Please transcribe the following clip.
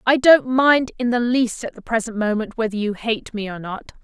I don't mind in the least at the present moment whether you hate me or not.